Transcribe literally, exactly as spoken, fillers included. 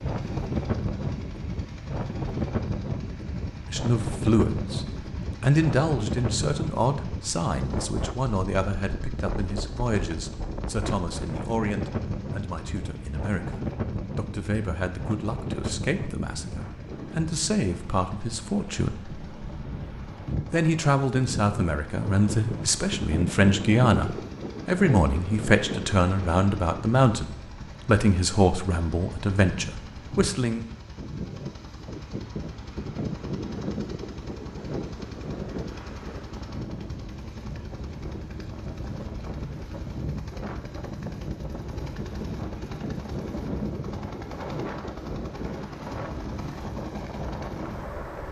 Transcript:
Of fluids, and indulged in certain odd signs which one or the other had picked up in his voyages, Sir Thomas in the Orient and my tutor in America. Doctor Weber had the good luck to escape the massacre and to save part of his fortune. Then he travelled in South America, and especially in French Guiana. Every morning he fetched a turn round about the mountain, letting his horse ramble at a venture, whistling